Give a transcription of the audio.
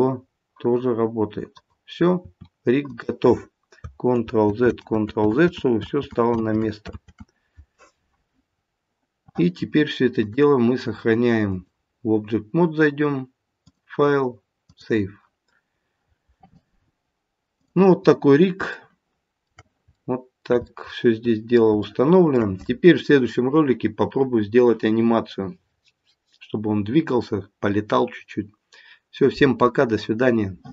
тоже работает. Все, риг готов. Ctrl-Z, чтобы все стало на место. И теперь все это дело мы сохраняем. В Object Mode зайдем, файл, Save. Ну вот такой риг. Вот так все здесь дело установлено. Теперь в следующем ролике попробую сделать анимацию, чтобы он двигался, полетал чуть-чуть. Все, всем пока, до свидания.